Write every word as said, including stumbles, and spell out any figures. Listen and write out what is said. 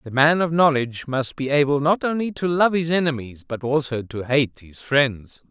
The man of knowledge must be able not only to love his enemies, but also to hate his friends.